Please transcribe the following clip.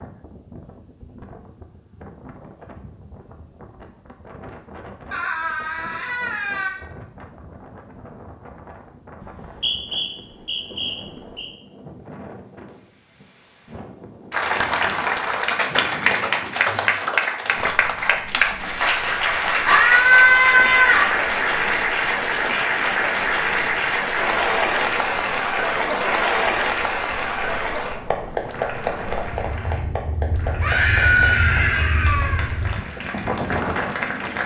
(no speech)